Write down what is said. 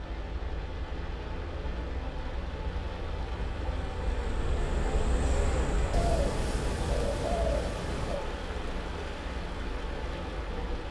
(no speech)